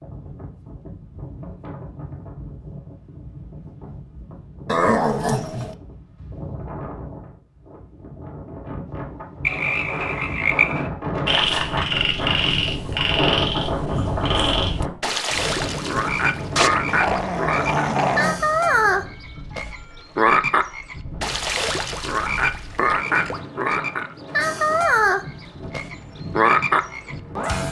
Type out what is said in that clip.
(no speech)